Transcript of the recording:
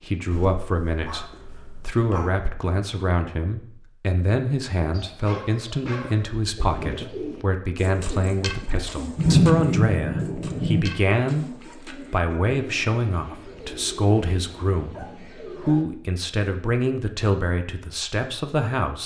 He drew up for a minute, threw a rapid glance around him, and then his hand fell instantly into his pocket, where it began playing with the pistol. As for Andrea, he began, by way of showing off, to scold his groom, who, instead of bringing the tilbury to the steps of the house,